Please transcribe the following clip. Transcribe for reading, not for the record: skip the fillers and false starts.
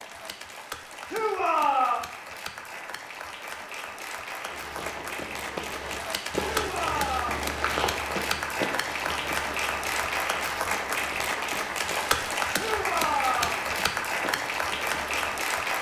(no speech)